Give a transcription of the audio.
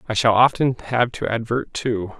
I shall often have to advert to